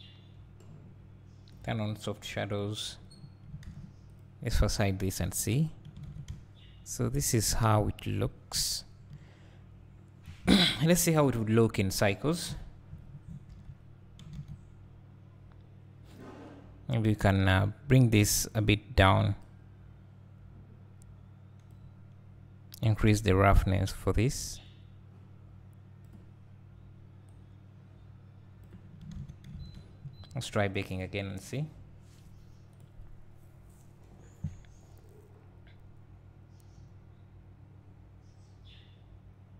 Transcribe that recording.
Turn on soft shadows. Let's first hide this and see. So this is how it looks. Let's see how it would look in Cycles. Maybe we can bring this a bit down. Increase the roughness for this. Let's try baking again and see.